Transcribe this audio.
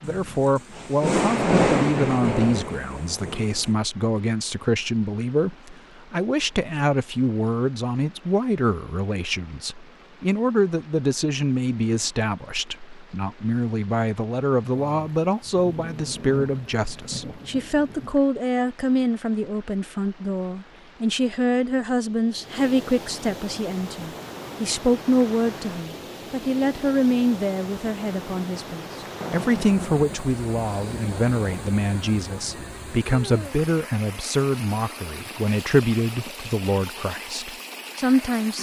Therefore, while confident that even on these grounds the case must go against a Christian believer, I wish to add a few words on its wider relations, in order that the decision may be established, not merely by the letter of the law, but also by the spirit of justice. She felt the cold air come in from the open front door, and she heard her husband's heavy, quick step as he entered. He spoke no word to her, but he let her remain there with her head upon his breast. Everything for which we love and venerate the man Jesus becomes a bitter and absurd mockery when attributed to the Lord Christ. Sometimes